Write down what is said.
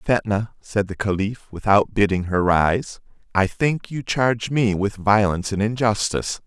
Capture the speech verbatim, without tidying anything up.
"Fetnah," said the Caliph, without bidding her rise, "I think you charge me with violence and injustice.